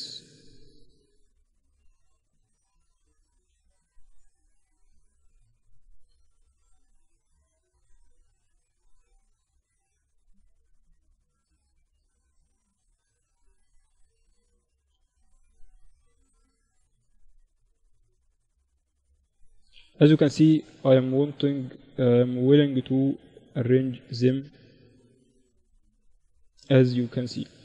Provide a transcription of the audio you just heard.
As you can see, I am willing to arrange them as you can see.